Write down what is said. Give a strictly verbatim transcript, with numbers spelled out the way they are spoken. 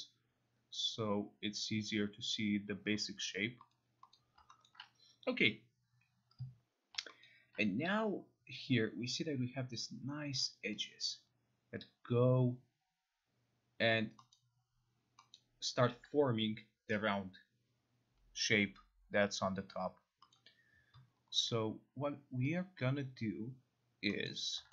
so it's easier to see the basic shape. Okay, and now here we see that we have these nice edges that go and start forming the round shape that's on the top. So what we are gonna do is